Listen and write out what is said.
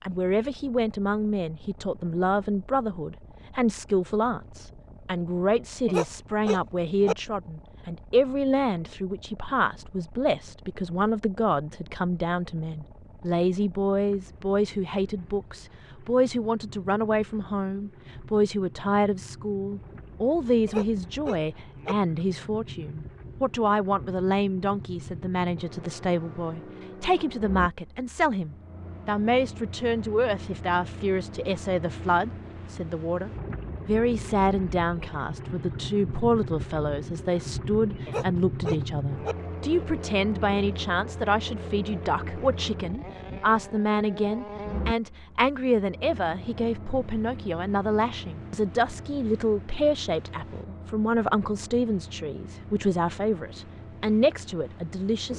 and wherever he went among men he taught them love and brotherhood, and skillful arts. And great cities sprang up where he had trodden, and every land through which he passed was blessed because one of the gods had come down to men. Lazy boys, boys who hated books, boys who wanted to run away from home, boys who were tired of school, all these were his joy and his fortune. "What do I want with a lame donkey?" said the manager to the stable boy. "Take him to the market and sell him." "Thou mayst return to earth if thou fearest to essay the flood," said the warder. Very sad and downcast were the two poor little fellows as they stood and looked at each other. "Do you pretend by any chance that I should feed you duck or chicken?" asked the man again, and, angrier than ever, he gave poor Pinocchio another lashing. It was a dusky little pear-shaped apple from one of Uncle Stephen's trees, which was our favourite, and next to it a delicious